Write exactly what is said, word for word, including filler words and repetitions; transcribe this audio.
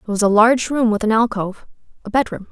It was a large room with an alcove, a bedroom.